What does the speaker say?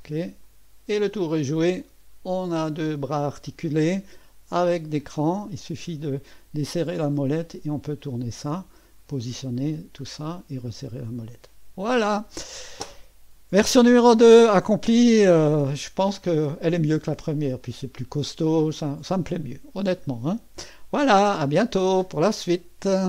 Okay. Et le tour est joué. On a 2 bras articulés avec des crans. Il suffit de desserrer la molette et on peut tourner ça, positionner tout ça et resserrer la molette. Voilà. Version numéro 2 accomplie. Je pense qu'elle est mieux que la première. Puis c'est plus costaud. Ça me plaît mieux, honnêtement. Hein. Voilà, à bientôt pour la suite.